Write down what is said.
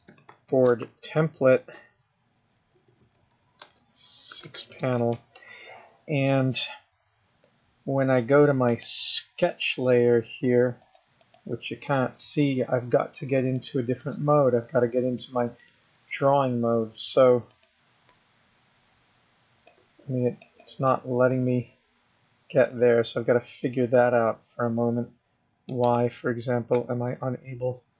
board template 6-panel, and when I go to my sketch layer here, which you can't see, I've got to get into a different mode. I've got to get into my drawing mode. So I mean, it's not letting me get there, so I've got to figure that out for a moment. Why, for example, am I unable